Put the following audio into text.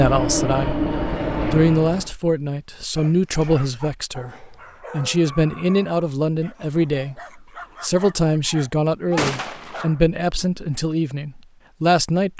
"Well," said I, "during the last fortnight some new trouble has vexed her, and she has been in and out of London every day. Several times she has gone out early, and been absent until evening. Last night